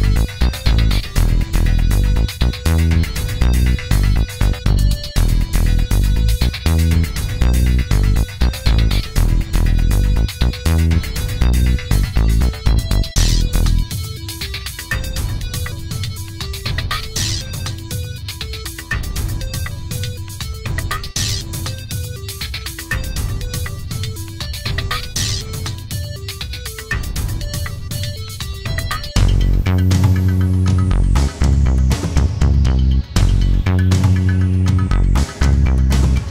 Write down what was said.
(no speech)